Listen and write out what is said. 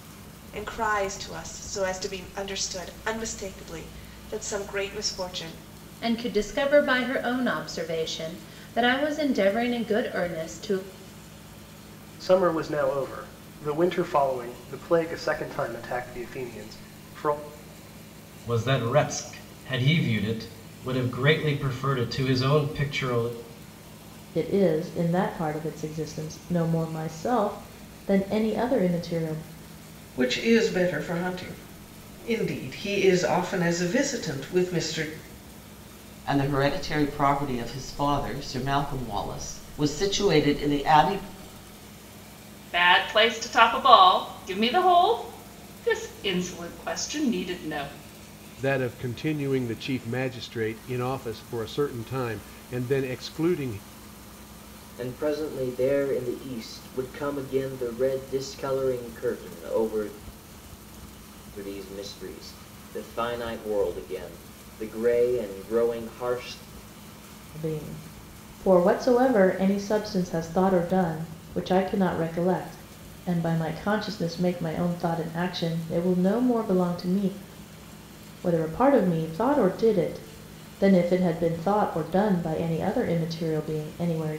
and cries to us so as to be understood unmistakably that some great misfortune, and could discover by her own observation that I was endeavoring in good earnest to... Summer was now over. The winter following, the plague a second time attacked the Athenians. Was that Rhesk, had he viewed it, would have greatly preferred it to his own pictorial... It is, in that part of its existence, no more myself than any other immaterial. Which is better for hunting. Indeed, he is often as a visitant with Mr. And the hereditary property of his father, Sir Malcolm Wallace, was situated in the Abbey. Bad place to top a ball. Give me the hole. This insolent question needed no. That of continuing the chief magistrate in office for a certain time, and then excluding. And presently there in the east would come again the red discoloring curtain over these mysteries, the finite world again, the gray and growing harsh being. For whatsoever any substance has thought or done, which I cannot recollect, and by my consciousness make my own thought and action, it will no more belong to me, whether a part of me thought or did it, than if it had been thought or done by any other immaterial being anywhere.